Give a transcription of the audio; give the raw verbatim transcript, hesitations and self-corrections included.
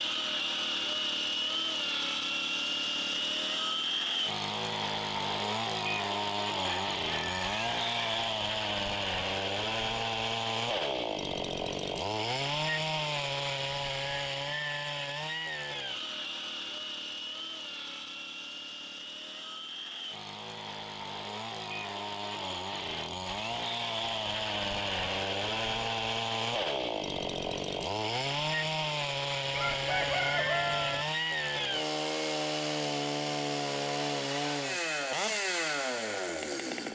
(no speech)